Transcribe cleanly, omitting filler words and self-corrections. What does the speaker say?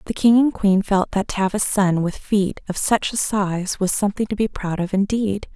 The king and queen felt that to have a son with feet of such a size was something to be proud of indeed.